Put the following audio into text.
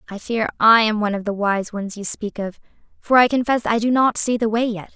I fear I am one of the wise ones you speak of, for I confess I do not see the way yet.